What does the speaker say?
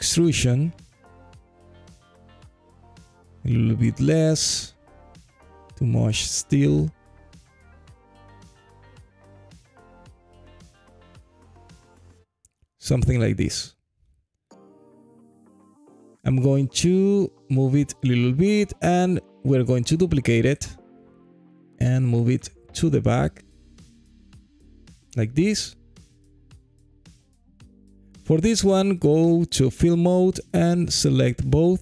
extrusion a little bit less, too much still. Something like this. I'm going to move it a little bit and we're going to duplicate it and move it to the back like this. For this one, go to fill mode and select both